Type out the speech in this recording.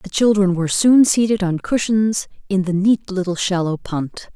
The children were soon seated on cushions in the neat little shallow punt.